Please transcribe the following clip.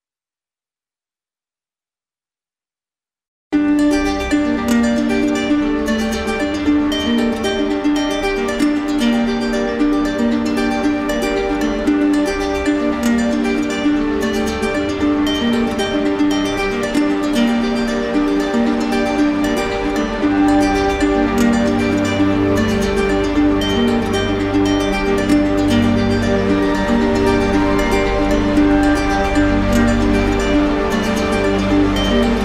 (no speech)